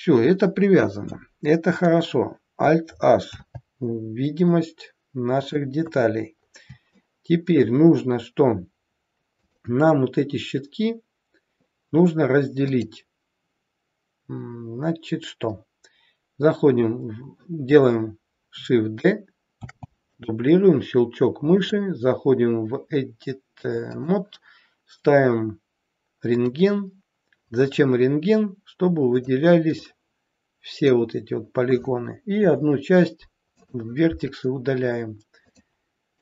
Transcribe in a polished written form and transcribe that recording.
Все, это привязано. Это хорошо. Alt-H. Видимость наших деталей. Теперь нужно что? Нам вот эти щитки нужно разделить. Значит что? Заходим, делаем Shift-D, дублируем щелчок мыши, заходим в Edit Mode, ставим рентген. Зачем рентген? Чтобы выделялись все вот эти вот полигоны. И одну часть в вертексы удаляем.